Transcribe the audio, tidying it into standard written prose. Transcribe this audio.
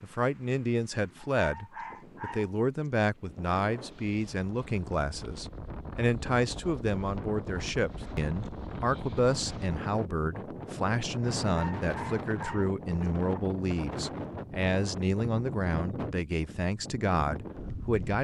The frightened Indians had fled, but they lured them back with knives, beads, and looking glasses, and enticed 2 of them on board their ships. Arquebus and halberd flashed in the sun that flickered through innumerable leaves, as, kneeling on the ground, they gave thanks to God, who had guided